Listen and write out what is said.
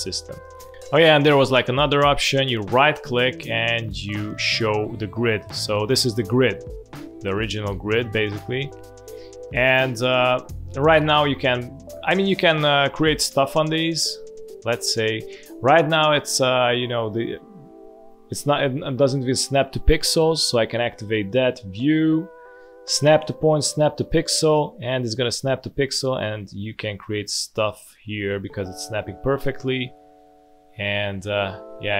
system. Oh yeah, and there was like another option. You right click and you show the grid. So this is the grid, the original grid basically. And right now you can, you can create stuff on these. Let's say right now it's you know, it doesn't even snap to pixels, so I can activate that. View, snap to point, snap to pixel, and it's gonna snap to pixel, and you can create stuff here because it's snapping perfectly. And yeah,